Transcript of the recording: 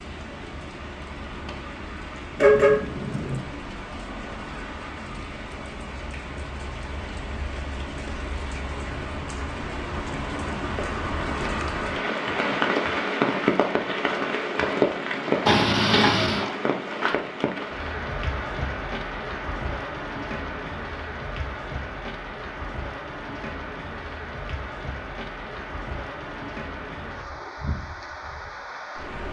(no speech)